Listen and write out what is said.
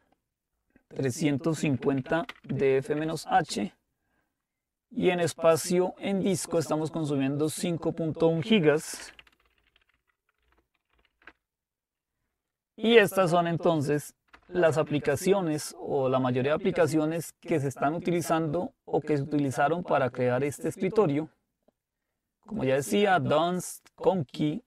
350 de F-H. Y en espacio en disco estamos consumiendo 5.1 gigas. Y estas son entonces las aplicaciones o la mayoría de aplicaciones que se están utilizando o que se utilizaron para crear este escritorio. Como ya decía, Dunst, Conky,